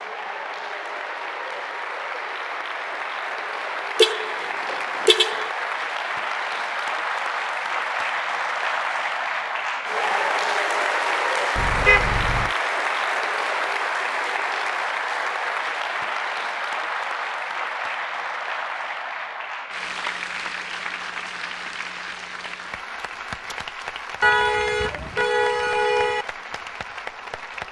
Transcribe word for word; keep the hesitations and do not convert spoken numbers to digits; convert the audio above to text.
(no speech)